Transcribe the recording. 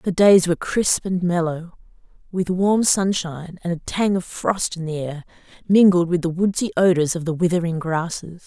The days were crisp and mellow, with warm sunshine and a tang of frost in the air, mingled with the woodsy odours of the withering grasses.